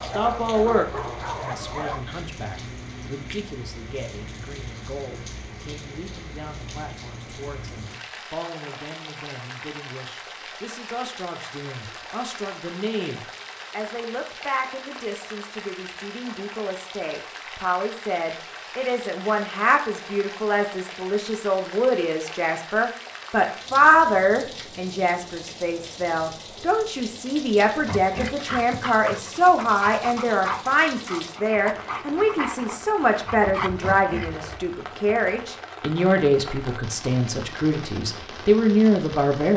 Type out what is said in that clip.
Stop all work!" and a swarthy hunchback, ridiculously gay in green and gold, came leaping down the platforms towards him, falling again and again in good English, "This is Ostrog's doing! Ostrog the knave!" As they looked back in the distance to the receding ducal estate, Polly said, "It isn't one half as beautiful as this delicious old wood is, Jasper." "But, Father," and Jasper's face fell, "don't you see the upper deck of the tram car is so high, and there are fine seats there, and we can see so much better than driving in a stupid carriage." "In your days people could stand such crudities. They were nearer the barbarians."